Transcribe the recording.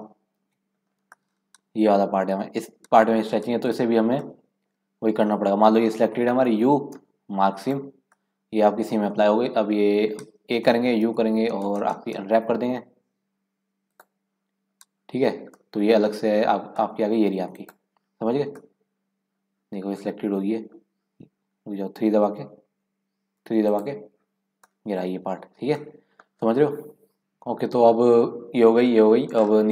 ये वाला पार्ट है, इस पार्ट में स्ट्रेचिंग है तो इसे भी हमें वही करना पड़ेगा। मान लो ये सिलेक्टेड है हमारी यू मार्कसिम, ये आपकी सी में अप्लाई हो गई। अब ये ए करेंगे, यू करेंगे और आपकी अनरैप कर देंगे, ठीक है। तो ये अलग से आपकी आ गई, ये रही आपकी, समझ गए। देखो ये सिलेक्टेड हो गई है, जाओ 3 दबा के ये रहा ये पार्ट, ठीक है, समझ रहे हो। ओके, तो अब ये हो गई, अब